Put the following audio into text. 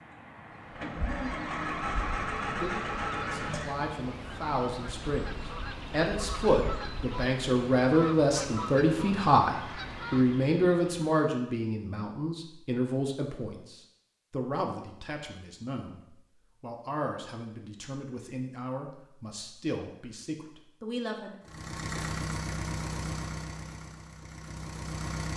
Slide from 1,000 springs. At its foot, the banks are rather less than 30 feet high, the remainder of its margin being in mountains, intervals, and points. The route of the detachment is known, while ours, having been determined within an hour, must still be secret. We love him.